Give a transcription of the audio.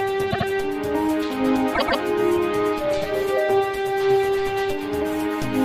(no speech)